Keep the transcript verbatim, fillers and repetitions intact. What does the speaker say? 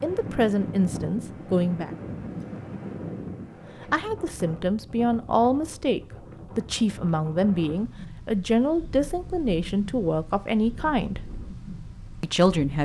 In the present instance, going back, I had the symptoms beyond all mistake, the chief among them being a general disinclination to work of any kind. Children have